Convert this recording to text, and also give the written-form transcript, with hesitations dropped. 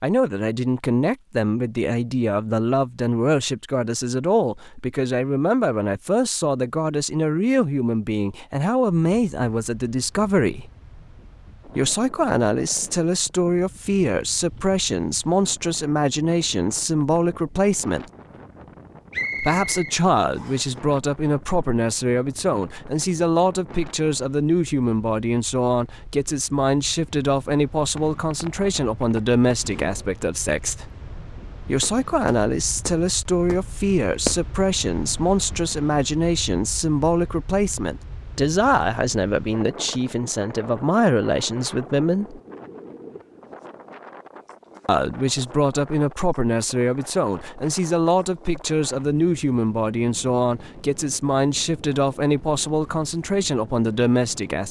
I know that I didn't connect them with the idea of the loved and worshipped goddesses at all, because I remember when I first saw the goddess in a real human being and how amazed I was at the discovery. Your psychoanalysts tell a story of fears, suppressions, monstrous imaginations, symbolic replacement. Perhaps a child which is brought up in a proper nursery of its own and sees a lot of pictures of the new human body and so on, gets its mind shifted off any possible concentration upon the domestic aspect of sex. Your psychoanalysts tell a story of fears, suppressions, monstrous imaginations, symbolic replacement. Desire has never been the chief incentive of my relations with women. Which is brought up in a proper nursery of its own and sees a lot of pictures of the new human body and so on, gets its mind shifted off any possible concentration upon the domestic aspect.